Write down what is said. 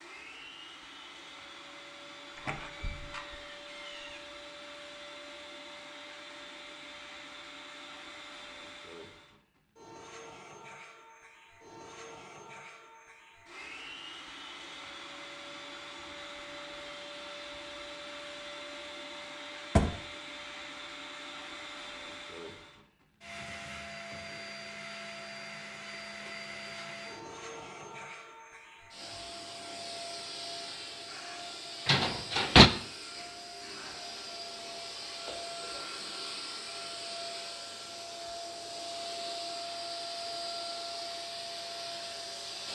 (no speech)